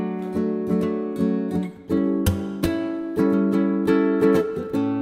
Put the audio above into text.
(no speech)